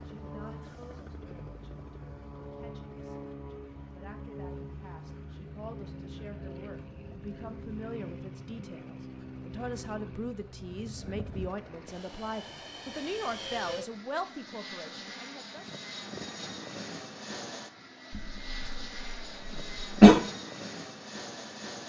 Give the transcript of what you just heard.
She did not expose us to the kitchen, catching us, but after that had passed, she called us to share her work and become familiar with its details, and taught us how to brew the teas, make the ointments, and apply them. But the New York Bell is a wealthy corporation, and had thus...